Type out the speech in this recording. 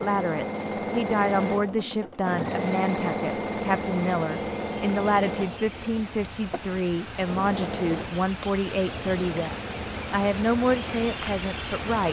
Lateritz. He died on board the ship Dun of Nantucket, Captain Miller, in the latitude 1553 and longitude 148.30 west. I have no more to say at present, but write